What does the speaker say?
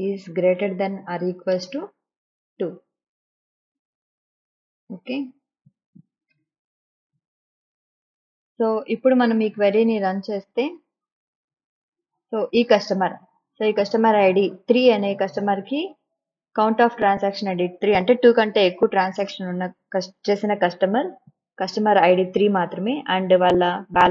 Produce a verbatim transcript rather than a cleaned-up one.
is greater than or equals to two. Okay. So ఇప్పుడు మనం ఈ క్వెరీని రన్ చేస్తే సో ఈ కస్టమర్ సో ఈ కస్టమర్ ఐడి త్రీ అనే కస్టమర్కి count of transaction ID three అంటే టూ కంటే ఎక్కువ ట్రాన్సాక్షన్ ఉన్న చేసిన కస్టమర్ కస్టమర్ ఐడి త్రీ మాత్రమే అండ్ వాళ్ళ